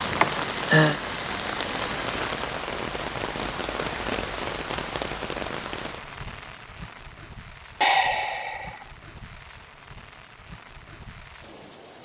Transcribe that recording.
(no speech)